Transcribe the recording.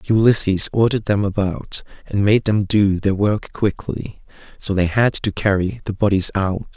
Ulysses ordered them about and made them do their work quickly, so they had to carry the bodies out